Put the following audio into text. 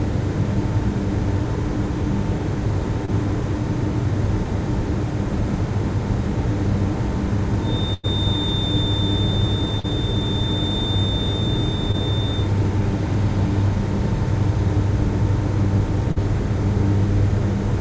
(no speech)